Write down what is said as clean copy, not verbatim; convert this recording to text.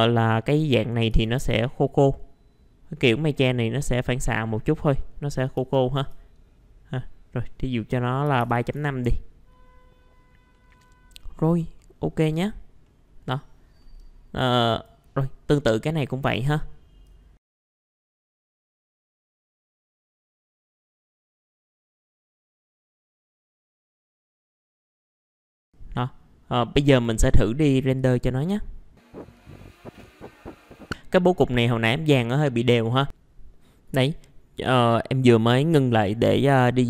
là cái dạng này thì nó sẽ khô. Cái kiểu mây che này nó sẽ phản xạ một chút thôi, nó sẽ khô ha. Rồi thí dụ cho nó là 3.5 đi. Rồi ok nhé. Đó. Rồi tương tự cái này cũng vậy ha. Đó. Bây giờ mình sẽ thử đi render cho nó nhé. Cái bố cục này hồi nãy em dàn nó hơi bị đều ha. Đấy, em vừa mới ngưng lại để đi